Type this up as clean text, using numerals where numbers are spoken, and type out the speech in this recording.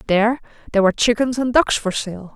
There were chickens and ducks for sale.